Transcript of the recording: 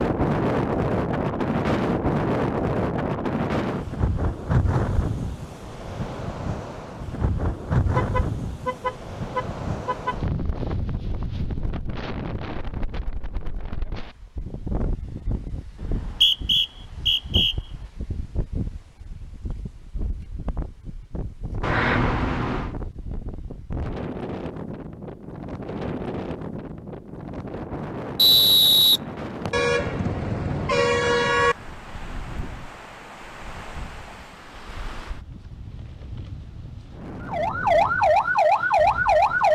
(no speech)